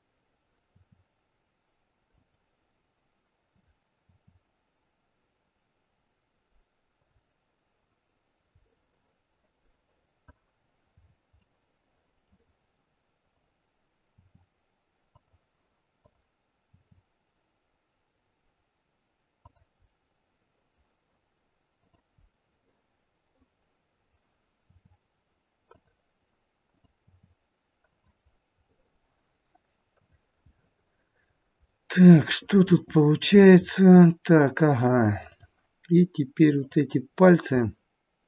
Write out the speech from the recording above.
Так, что тут получается? Так, ага. И теперь вот эти пальцы